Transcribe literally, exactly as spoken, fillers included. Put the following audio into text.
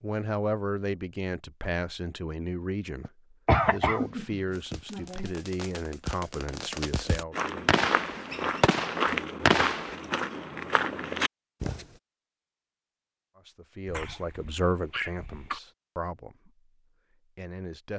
When, however, they began to pass into a new region, his old fears of stupidity and incompetence reassailed him. Across the fields like observant phantoms. Problem. And in his